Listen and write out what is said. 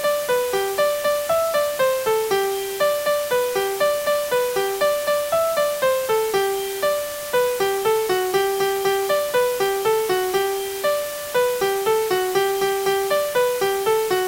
(no speech)